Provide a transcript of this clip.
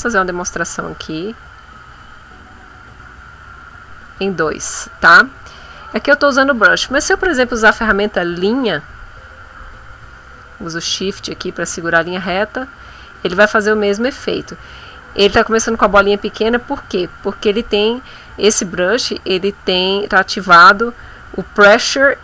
fazer uma demonstração aqui em 2, tá? Aqui eu tô usando o brush, mas se eu, por exemplo, usar a ferramenta linha, uso o shift aqui para segurar a linha reta, ele vai fazer o mesmo efeito. Ele tá começando com a bolinha pequena, por quê? Porque ele tem, esse brush, ele tá ativado o pressure